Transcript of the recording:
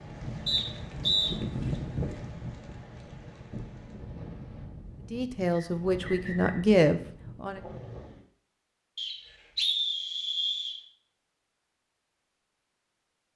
Details of which we cannot give on it.